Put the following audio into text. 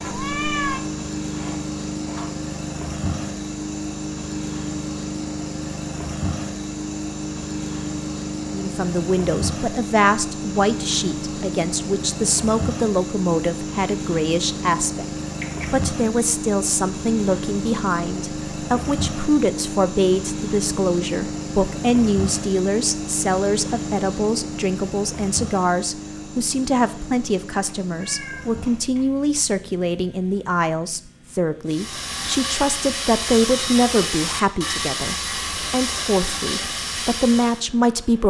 From the windows, but a vast white sheet against which the smoke of the locomotive had a grayish aspect. But there was still something lurking behind, of which prudence forbade the disclosure. Book and news dealers, sellers of edibles, drinkables, and cigars, who seemed to have plenty of customers, were continually circulating in the aisles. Thirdly, she trusted that they would never be happy together. And fourthly, that the match might be broken